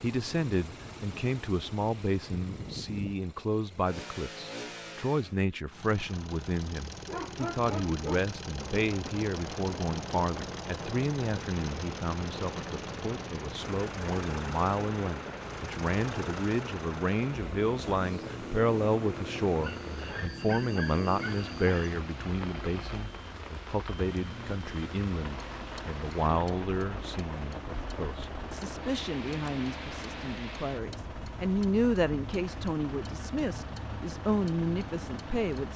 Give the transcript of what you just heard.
He descended and came to a small basin sea enclosed by the cliffs. Troy's nature freshened within him. He thought he would rest and bathe here before going farther. At 3 in the afternoon he found himself at the foot of a slope more than a mile in length, which ran to the ridge of a range of hills lying parallel with the shore, and forming a monotonous barrier between the basin of cultivated country inland and the wilder scene of the coast. Suspicion behind these persistent inquiries, and he knew that in case Tony were dismissed, his own munificent pay would